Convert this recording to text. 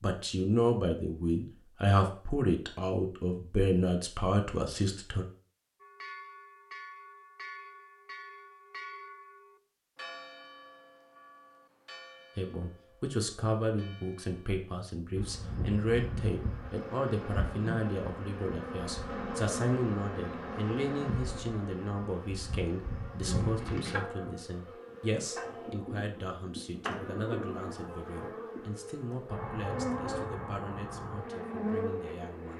But you know, by the way, I have pulled it out of Bernard's power to assist her. Table, which was covered with books and papers and briefs and red tape and all the paraphernalia of legal affairs. Sir Simon nodded, and leaning his chin on the knob of his cane, disposed himself to listen. "Yes?" inquired Durham City with another glance at Verrine, and still more perplexed as to the baronet's motive for bringing the young man.